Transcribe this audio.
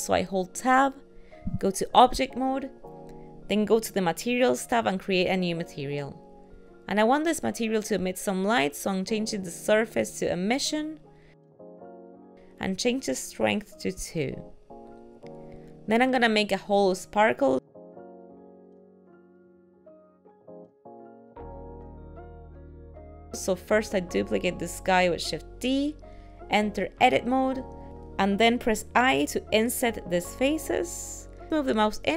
So I hold tab, go to object mode, then go to the materials tab and create a new material. And I want this material to emit some light, so I'm changing the surface to emission and change the strength to 2. Then I'm gonna make a hollow sparkle. So first I duplicate the sky with Shift D, enter edit mode, and then press I to inset these faces. Move the mouse in